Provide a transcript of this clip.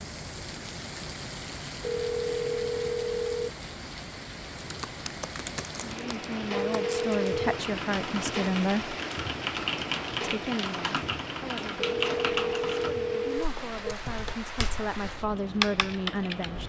Anything in my old story to touch your heart, Mr. Dunbar? Take any one. However base or cruel the story, it would be more horrible if I were content to let my father's murder remain unavenged.